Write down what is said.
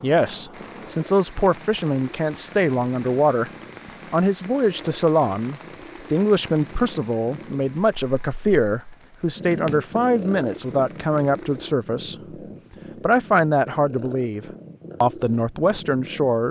Yes, since those poor fishermen can't stay long underwater. On his voyage to Ceylon, the Englishman Percival made much of a Kaffir who stayed under 5 minutes without coming up to the surface. But I find that hard to believe. Off the northwestern shore